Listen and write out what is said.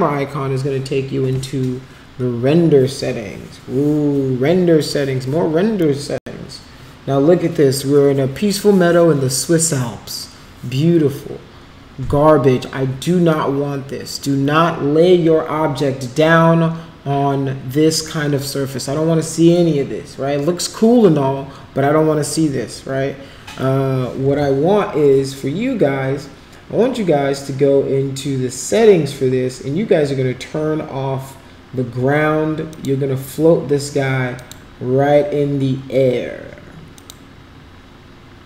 icon is going to take you into the render settings. Ooh, render settings, more render settings. Now look at this. We're in a peaceful meadow in the Swiss Alps. Beautiful. Garbage. I do not want this. Do not lay your object down on this kind of surface. I don't want to see any of this, right? It looks cool and all, but I don't want to see this, right? What I want is for you guys, I want you guys to go into the settings for this, and you guys are going to turn off the ground. You're going to float this guy right in the air.